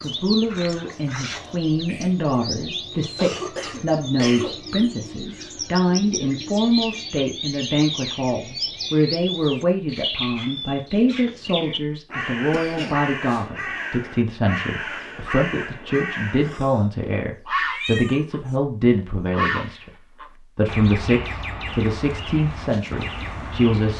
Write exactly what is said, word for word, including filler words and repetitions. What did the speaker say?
Kabularu and his queen and daughters, the six snub-nosed princesses, dined in formal state in the banquet hall, where they were waited upon by favorite soldiers of the royal bodyguard. sixteenth century. Affirmed that the church did fall into error, that the gates of hell did prevail against her. But from the sixth to the sixteenth century, she was a